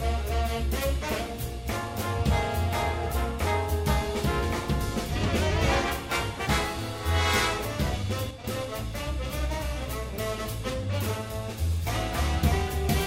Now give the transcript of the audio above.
(no speech)